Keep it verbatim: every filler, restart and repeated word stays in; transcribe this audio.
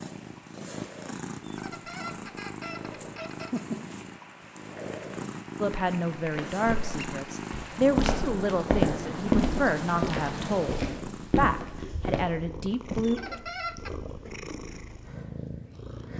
Flip had no very dark secrets. There were still little things that he preferred not to have told. Back had added a deep blue